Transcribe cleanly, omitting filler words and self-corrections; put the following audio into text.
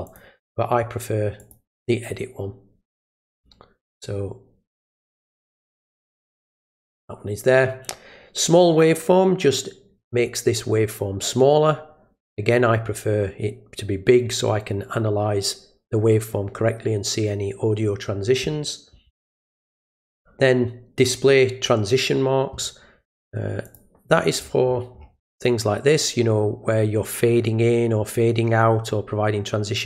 but I prefer the edit one. So that one is there. Small waveform just makes this waveform smaller. Again, I prefer it to be big so I can analyze the waveform correctly and see any audio transitions. Then display transition marks. That is for things like this, you know, where you're fading in or fading out or providing transition